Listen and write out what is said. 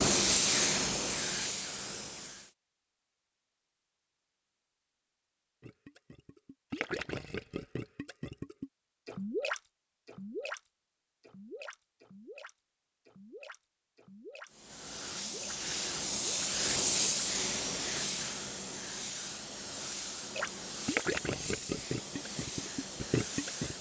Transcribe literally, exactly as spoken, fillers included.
(no speech)